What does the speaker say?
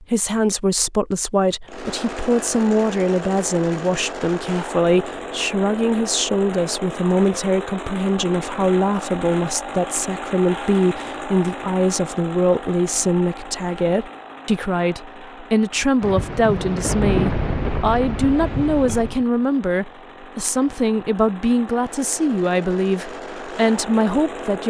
His hands were spotless white, but he poured some water in a basin and washed them carefully, shrugging his shoulders with a momentary comprehension of how laughable must that sacrament be in the eyes of the worldly Sim MacTaggart. She cried, in a tremble of doubt and dismay, "I do not know as I can remember. Something about being glad to see you, I believe, and my hope that